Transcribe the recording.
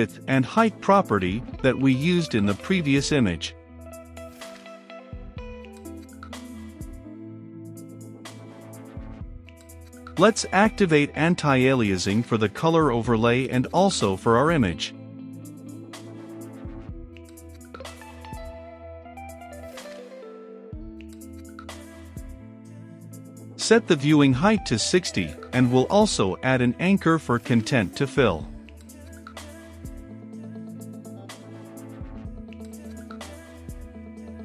width and height property that we used in the previous image. Let's activate anti-aliasing for the color overlay and also for our image. Set the viewing height to 60, and we'll also add an anchor for content to fill.